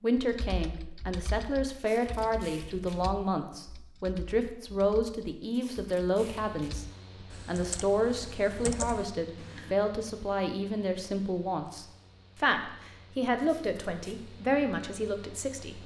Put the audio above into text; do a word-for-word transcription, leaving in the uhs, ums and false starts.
Winter came, and the settlers fared hardly through the long months, when the drifts rose to the eaves of their low cabins, and the stores, carefully harvested, failed to supply even their simple wants. Fact, he had looked at twenty very much as he looked at sixty.